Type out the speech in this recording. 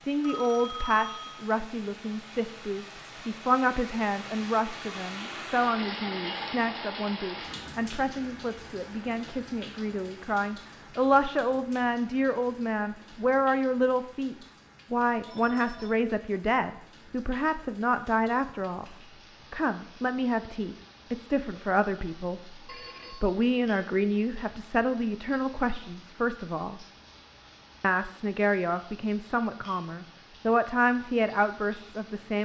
Seeing the old, patched, rusty-looking fifth boot, he flung up his hands and rushed to them, fell on his knees, snatched up one boot, and pressing his lips to it, began kissing it greedily, crying, "Elisha, old man, dear old man, where are your little feet?" Why, one has to raise up your dead, who perhaps have not died after all. Come, let me have tea. It's different for other people, but we in our green youth have to settle the eternal questions first of all. At last Snegiryov became somewhat calmer, though at times he had outbursts of the same